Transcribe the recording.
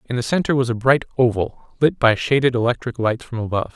In the center was a bright oval, lit by shaded electric lights from above.